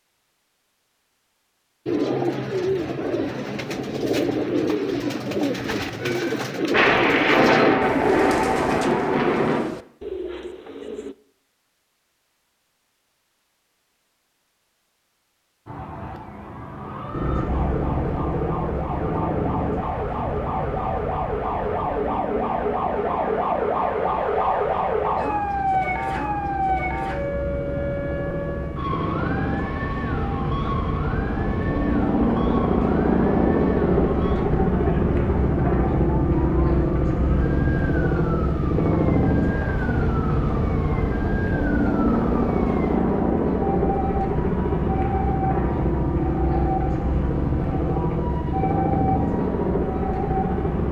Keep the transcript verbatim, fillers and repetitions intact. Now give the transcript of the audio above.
(no speech)